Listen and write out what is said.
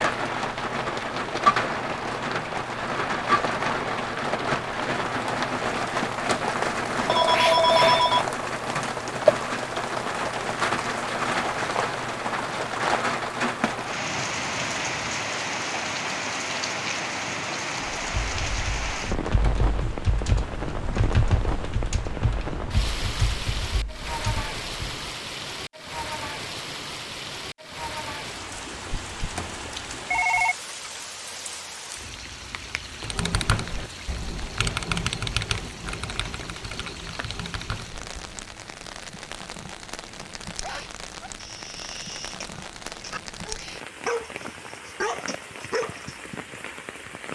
(no speech)